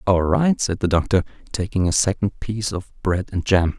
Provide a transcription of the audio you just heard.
"All right," said the doctor, taking a second piece of bread and jam.